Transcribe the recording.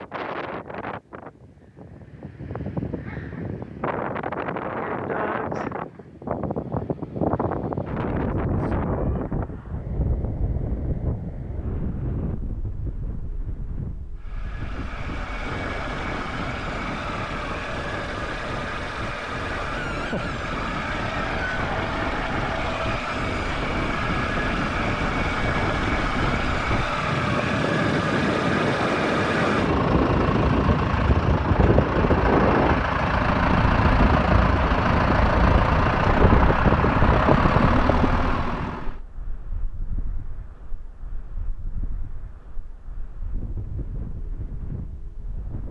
(no speech)